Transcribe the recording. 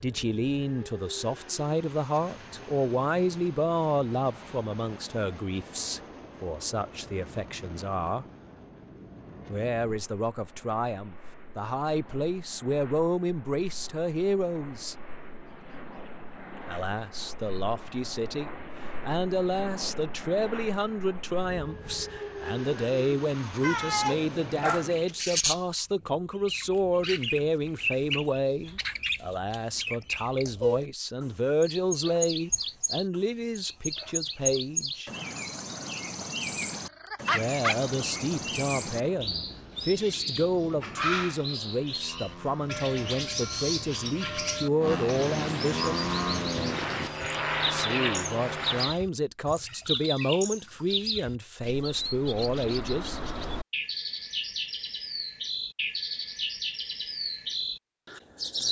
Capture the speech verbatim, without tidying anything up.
Did she lean to the soft side of the heart, or wisely bar love from amongst her griefs, for such the affections are? Where is the rock of triumph, the high place where Rome embraced her heroes? Alas, the lofty city, and alas, the trebly hundred triumphs, and the day when Brutus made the dagger's edge surpass the conqueror's sword in bearing fame away. Alas for Tully's voice, and Virgil's lay, and Livy's picture's page. Where the steep Tarpeian, fittest goal of treason's race, the promontory whence the traitor's leap cured all ambition? See what crimes it costs to be a moment free and famous through all ages.